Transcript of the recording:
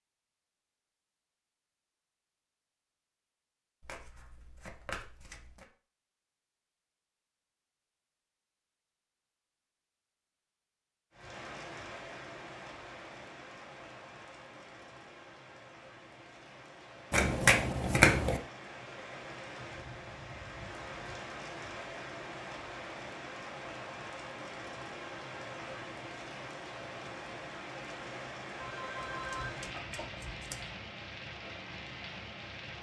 (no speech)